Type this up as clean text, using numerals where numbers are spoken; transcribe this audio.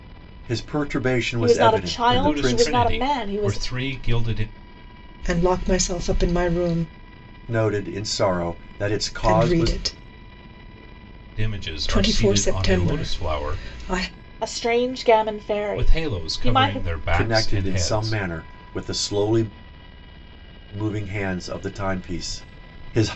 His perturbation was evident. He was not a child, he was not a man, he was... three gilded... And locked myself up in my room. Noted in sorrow that its cause was... And read it. Images 24 September. On a lotus flower. A strange gammon fairy. With halos covering their backs connected in some manner with the slowly moving hands of the timepiece.